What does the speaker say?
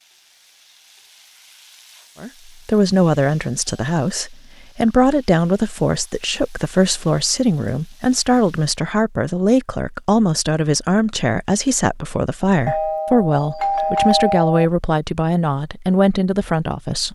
There was no other entrance to the house, and brought it down with a force that shook the first-floor sitting-room and startled Mr. Harper, the lay clerk, almost out of his armchair as he sat before the fire. "For well," which Mr. Galloway replied to by a nod, and went into the front office.